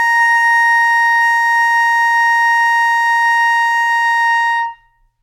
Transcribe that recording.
(no speech)